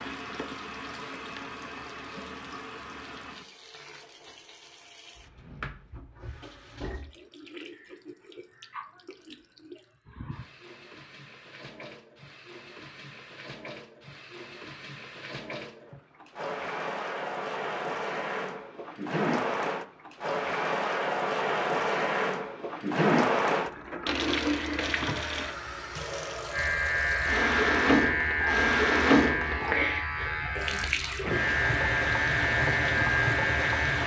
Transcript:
(no speech)